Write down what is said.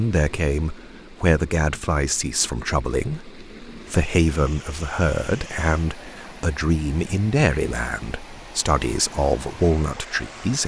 there came Where the Gadflies Cease from Troubling, The Haven of the Herd, and A Dream in Dairyland, studies of walnut trees